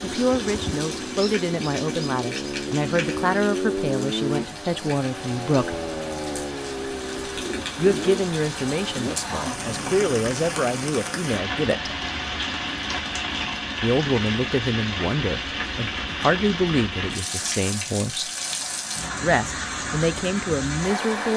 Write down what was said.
The pure, rich notes floated in at my open lattice, and I heard the clatter of her pail as she went to fetch water from the brook. You have given your information this far, as clearly as ever I knew a female give it. The old woman looked at him in wonder, and hardly believed that it was the same horse. Rest, when they came to a miserable